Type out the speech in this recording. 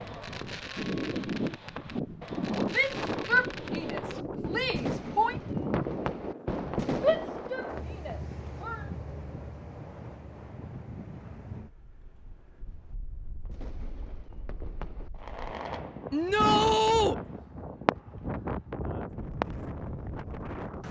Mr. Penis, please point. Mr. Penis, turn. No!